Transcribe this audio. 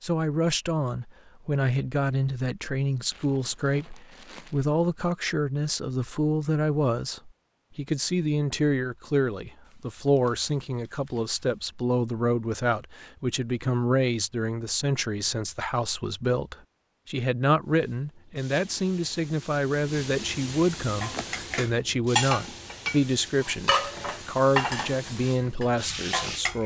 So I rushed on when I had got into that training school scrape, with all the cocksureness of the fool that I was. He could see the interior clearly, the floor sinking a couple of steps below the road without, which had become raised during the centuries since the house was built. She had not written, and that seemed to signify rather that she would come than that she would not. The description: carved with Jacobean pilasters and scrolls.